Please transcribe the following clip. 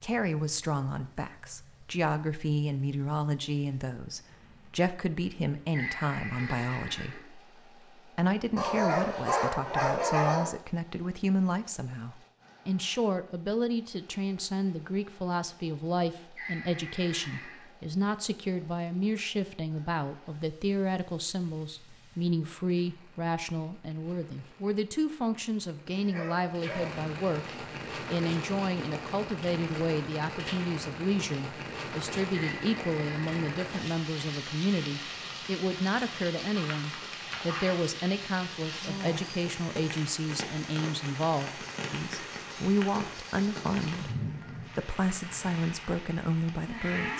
Terry was strong on facts, geography and meteorology and those. Jeff could beat him any time on biology. And I didn't care what it was they talked about so long as it connected with human life somehow. In short, ability to transcend the Greek philosophy of life and education is not secured by a mere shifting about of the theoretical symbols, meaning free, rational, and worthy, were the two functions of gaining a livelihood by work and enjoying in a cultivated way the opportunities of leisure distributed equally among the different members of a community, it would not occur to anyone that there was any conflict of educational agencies and aims involved. We walked unharmed, the placid silence broken only by the birds.